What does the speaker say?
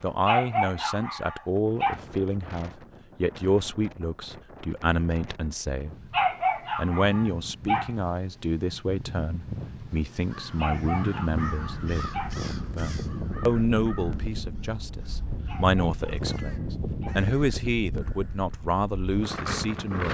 Though I no sense at all of feeling have, Yet your sweet looks do animate and save; And when your speaking eyes do this way turn, Methinks my wounded members live and burn. "O noble piece of justice!" mine author exclaims, and who is he that would not rather lose his seat and robe